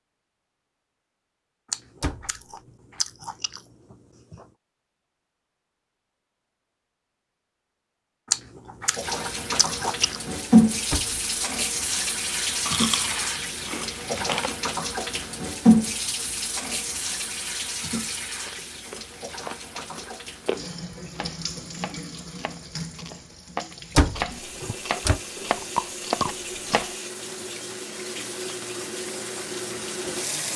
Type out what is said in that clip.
(no speech)